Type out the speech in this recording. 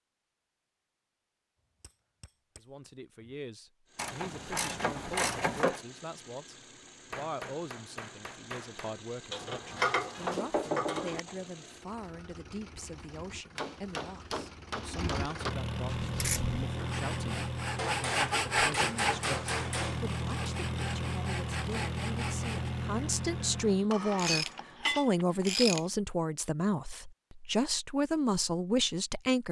Has wanted it for years. And he's a pretty strong puller for the quarters, that's what. Fire owes him something for years of hard work and selection. In rough, they are driven far into the deeps of the ocean and lost. Somewhere out of that box, muffled shouting, would watch the creature having its dinner and would see a constant stream of water flowing over the gills and towards the mouth, just where the mussel wishes to anchor